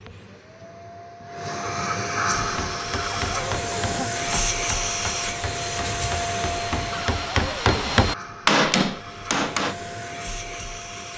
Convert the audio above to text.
(no speech)